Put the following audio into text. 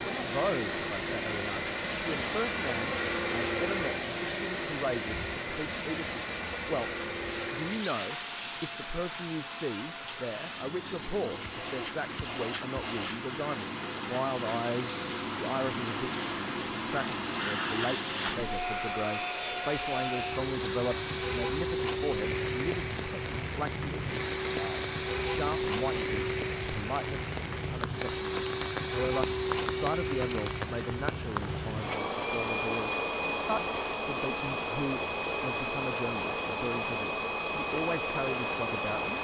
Those, I sadly enough, were the first man I'd ever met sufficiently courageous to preach leadership. Well, do you know if the person you see there are rich or poor, if their sacks of wheat are not rubies or diamonds, wild eyes, the iris of a pigeon, attractive or elate with pleasure, said Debray. Facial angles strongly developed, magnificent forehead, livid complexion, black beard, sharp white teeth, politeness unexceptionable. However, the sight of the emeralds made them naturally inclined to his former belief. But, said Beecham, who had become a journalist, referring to the... "You always carry this jug about you?"